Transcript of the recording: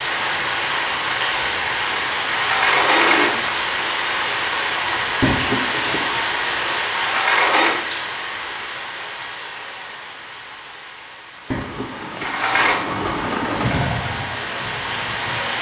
(no speech)